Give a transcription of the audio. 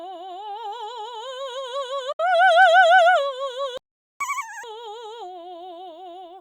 (no speech)